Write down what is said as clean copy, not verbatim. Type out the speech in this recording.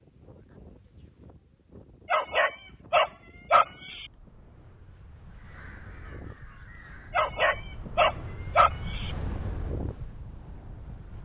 (no speech)